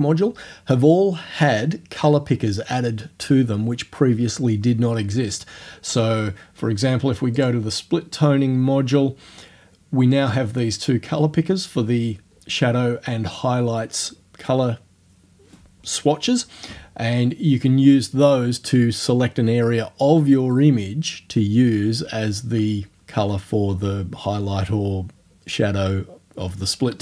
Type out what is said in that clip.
module have all had color pickers added to them which previously did not exist. So for example, if we go to the split toning module, we now have these two color pickers for the shadow and highlights color swatches, and you can use those to select an area of your image to use as the color for the highlight or shadow of the split